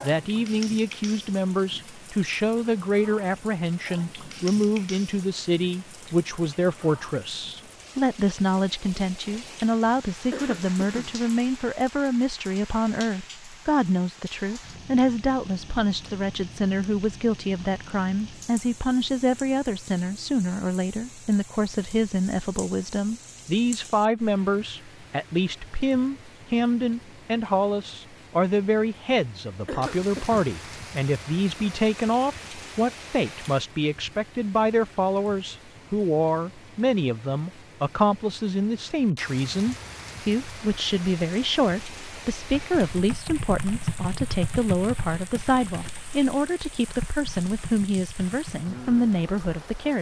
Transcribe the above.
That evening the accused members, to show the greater apprehension, removed into the city, which was their fortress. Let this knowledge content you, and allow the secret of the murder to remain forever a mystery upon earth. God knows the truth, and has doubtless punished the wretched sinner who was guilty of that crime, as he punishes every other sinner, sooner or later, in the course of his ineffable wisdom. These 5 members, at least Pym, Hamden, and Hollis, are the very heads of the popular party, and if these be taken off, what fate must be expected by their followers, who are, many of them, accomplices in the same treason? Which should be very short. The speaker of least importance ought to take the lower part of the sidewalk, in order to keep the person with whom he is conversing from the neighborhood of the carriage.